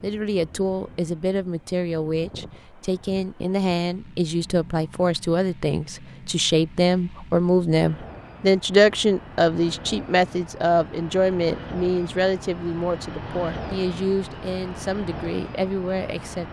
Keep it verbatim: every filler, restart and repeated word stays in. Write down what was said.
Literally, a tool is a bit of material which, taken in the hand, is used to apply force to other things, to shape them or move them. The introduction of these cheap methods of enjoyment means relatively more to the poor. He is used in some degree everywhere except